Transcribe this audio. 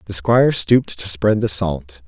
The squire stooped to spread the salt.